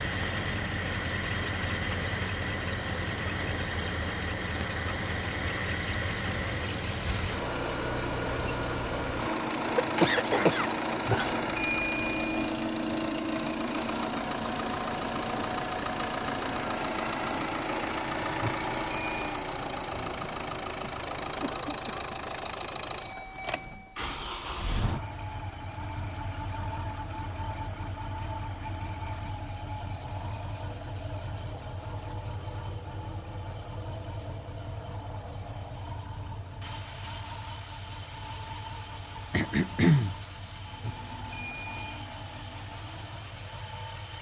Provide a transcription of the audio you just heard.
(no speech)